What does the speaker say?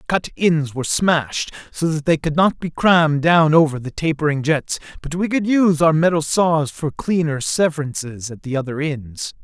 cut-ins were smashed so that they could not be crammed down over the tapering jets, but we could use our metal saws for cleaner severances at the other ends.